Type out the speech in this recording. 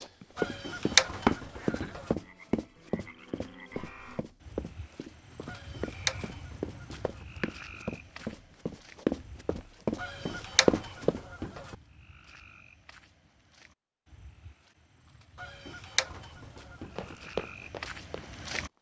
(no speech)